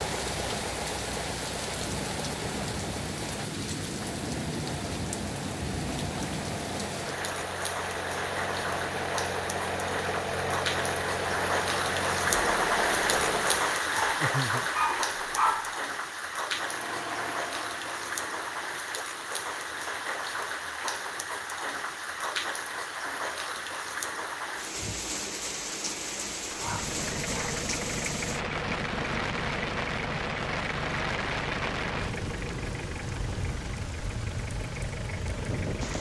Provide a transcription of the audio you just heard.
(no speech)